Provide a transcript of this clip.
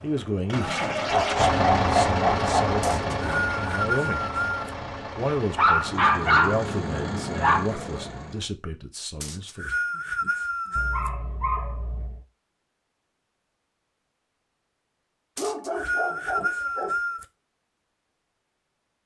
He was going east. Wyoming. One of those places where wealthy heads and worthless, dissipated sons fit.